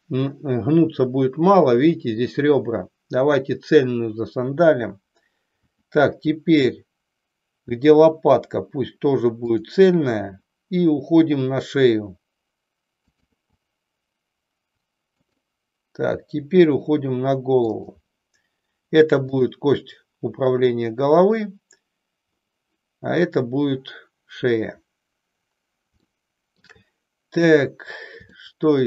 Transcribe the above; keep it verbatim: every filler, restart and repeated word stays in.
гнуться будет мало. Видите, здесь ребра. Давайте цельную засандалим. Так, теперь, где лопатка, пусть тоже будет цельная. И уходим на шею. Так, теперь уходим на голову. Это будет кость управления головы, а это будет шея. Так, что